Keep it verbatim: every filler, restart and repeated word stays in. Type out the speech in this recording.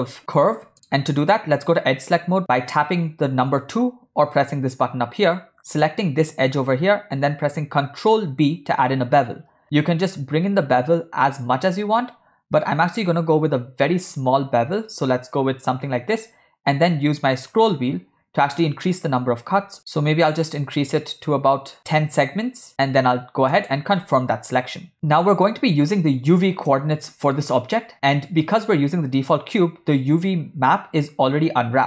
of curve. And to do that, let's go to edge select mode by tapping the number two or pressing this button up here, selecting this edge over here, and then pressing control B to add in a bevel. You can just bring in the bevel as much as you want, but I'm actually going to go with a very small bevel. So let's go with something like this and then use my scroll wheel to actually increase the number of cuts. So maybe I'll just increase it to about ten segments, and then I'll go ahead and confirm that selection. Now we're going to be using the U V coordinates for this object. And because we're using the default cube, the U V map is already unwrapped.